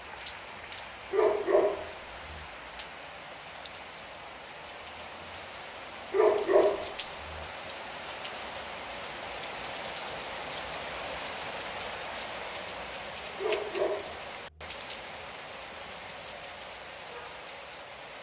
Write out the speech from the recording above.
(no speech)